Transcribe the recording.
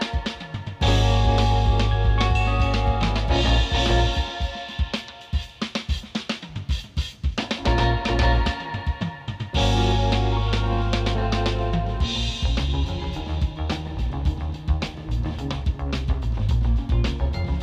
(no speech)